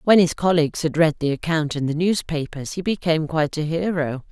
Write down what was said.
When his colleagues had read the account in the newspapers, he became quite a hero.